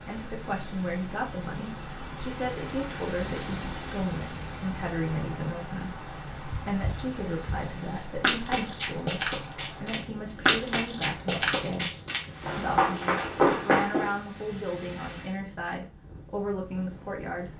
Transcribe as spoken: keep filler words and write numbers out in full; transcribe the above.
and to the question where he got the money, she said that he had told her that he had stolen it from Katerina Ivanovna, and that she had replied to that that he hadn't stolen it, and that he must pay the money back next day. Balconies ran around the whole building on the inner side, overlooking the courtyard,